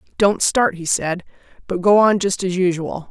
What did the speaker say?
"Don't start," he said, "but go on just as usual."